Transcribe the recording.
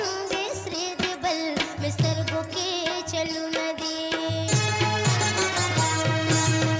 (no speech)